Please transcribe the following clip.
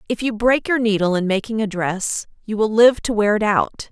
If you break your needle in making a dress, you will live to wear it out.